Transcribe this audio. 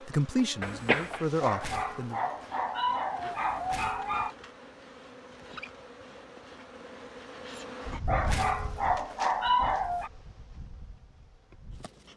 The completion is no further off than the...